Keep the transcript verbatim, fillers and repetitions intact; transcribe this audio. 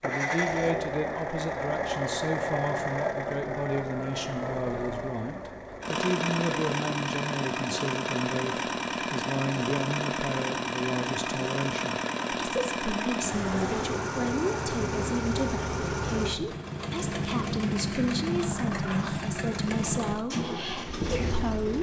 It has deviated in opposite directions so far from what the great body of the nation regarded as right, that even liberal men generally consider them both as lying beyond the pale of the largest toleration. Just as Graves needed to explain the takers into valet vocation, as the captain was finishing his sentence, I said to myself, "Behold,